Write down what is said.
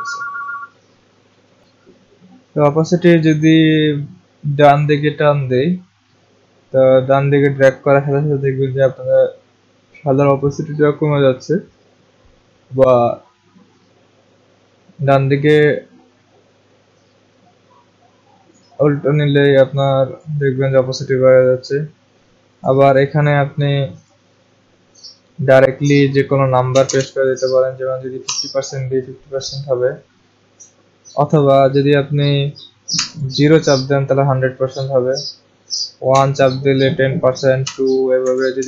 তো অপাসিটি যদি ডান দিকে টান দেই, তো ডান দিকে ড্র্যাগ করার সাথে সাথে দেখবেন যে আপনারা সাদার অপাসিটিটা কমে যাচ্ছে, বা ডান দিকে উল্টো নিলে আপনার দেখবেন যে অপাসিটি বেড়ে যাচ্ছে। আবার এখানে আপনি ডাইরেক্টলি যে কোনো নাম্বার প্রেস করে দিতে পারেন, যেমন যদি 50% দিই 50% হবে, অথবা যদি আপনি 0 চাপ দেন তাহলে 100% হবে, 1 চাপ দিলে 10%, 2 এভাবে